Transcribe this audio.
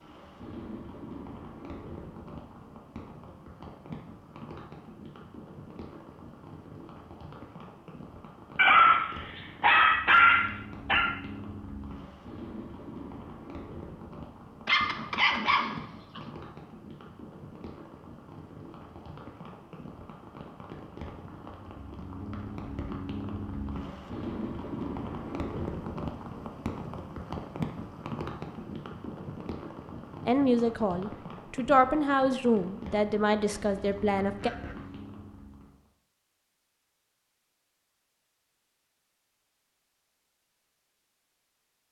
and music hall to Torpenhow's room that they might discuss their plan of